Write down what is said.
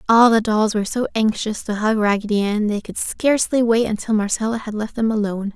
All the dolls were so anxious to hug Raggedy Ann they could scarcely wait until Marcella had left them alone.